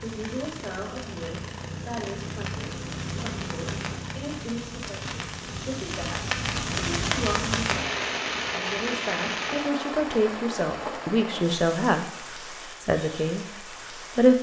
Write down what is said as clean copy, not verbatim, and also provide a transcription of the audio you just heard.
Devido ao estado de tarefas and what you partake yourself, the weeks you shall have, said the king. But if